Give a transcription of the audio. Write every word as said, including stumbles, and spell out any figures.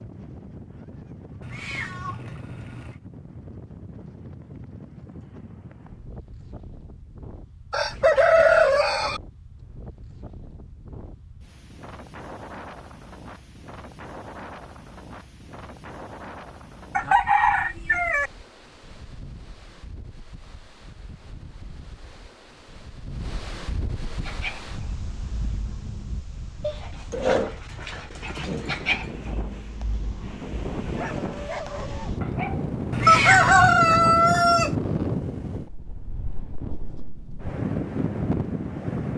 (no speech)